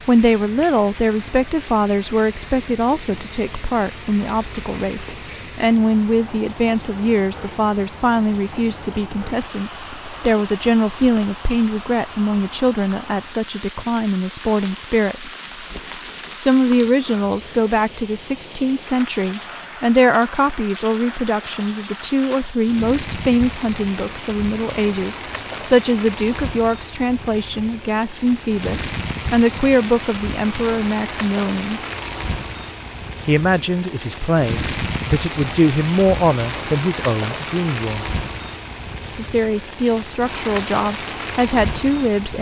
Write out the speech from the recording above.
When they were little, their respective fathers were expected also to take part in the obstacle race, and when with the advance of years the fathers finally refused to be contestants, there was a general feeling of pained regret among the children at such a decline in the sporting spirit. Some of the originals go back to the 16th century, and there are copies or reproductions of the 2 or 3 most famous hunting books of the Middle Ages, such as the Duke of York's translation of Gaston Phoebus, and the queer book of the Emperor Maximilian. He imagined, it is plain, that it would do him more honour than his own green one. The necessary steel structural job has had 2 ribs